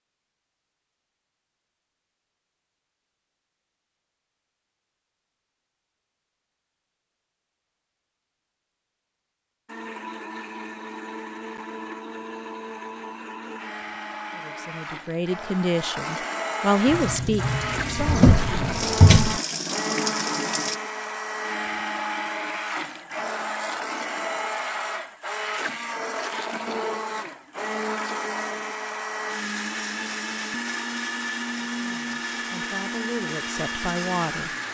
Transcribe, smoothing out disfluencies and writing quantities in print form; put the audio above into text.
In a degraded condition. While he was speaking, Solomon and travel little except by water.